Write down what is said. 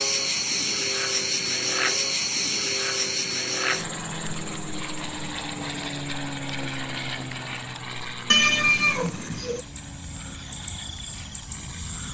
(no speech)